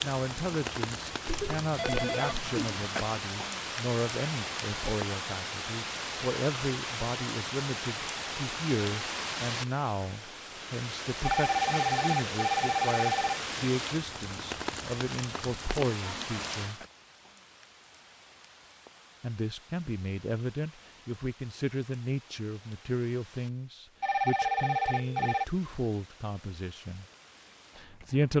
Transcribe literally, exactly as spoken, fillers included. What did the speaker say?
Now intelligence cannot be the action of a body, nor of any corporeal faculty, for every body is limited to here and now. Hence the perfection of the universe requires the existence of an incorporeal creature. And this can be made evident if we consider the nature of material things, which contain a twofold composition. The intellect